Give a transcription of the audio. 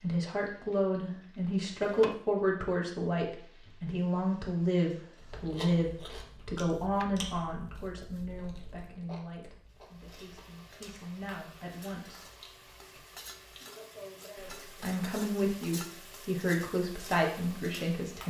and his heart glowed, and he struggled forward towards the light, and he longed to live, to go on and on towards the new beckoning light, and to hasten now, at once. "I am coming with you," he heard close beside him Grushenka's